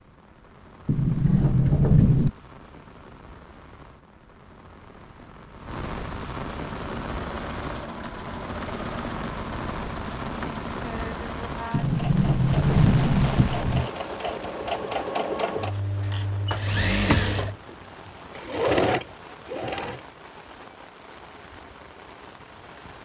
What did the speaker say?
(no speech)